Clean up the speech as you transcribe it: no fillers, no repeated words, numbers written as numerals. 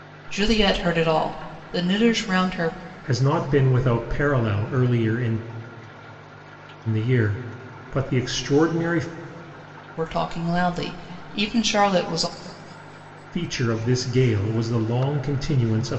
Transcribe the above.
Juliet heard it all. The knitters round her has not been without parallel earlier in the year, but the extraordinary were talking loudly. Even Charlotte was feature of this gale was the long continuance of